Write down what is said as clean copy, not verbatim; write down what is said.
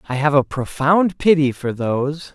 I have a profound pity for those